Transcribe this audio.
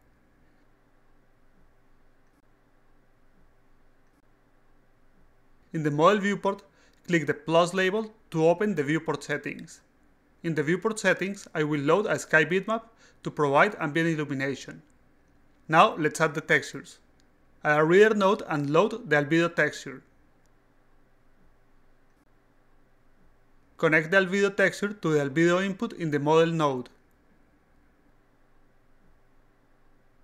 In the model viewport, click the plus label to open the viewport settings. In the viewport settings, I will load a sky bitmap to provide ambient illumination. Now let's add the textures. Add a reader node and load the albedo texture. Connect the albedo texture to the albedo input in the model node.